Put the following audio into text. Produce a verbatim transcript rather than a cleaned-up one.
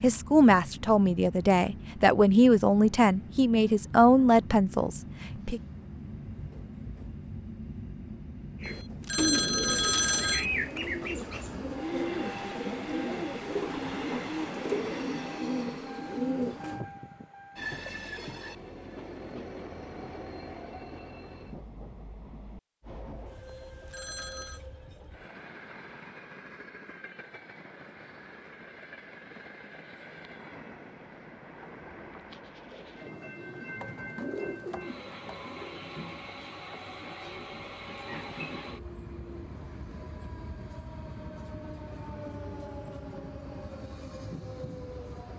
His schoolmaster told me the other day that when he was only ten he made his own lead pencils. Pick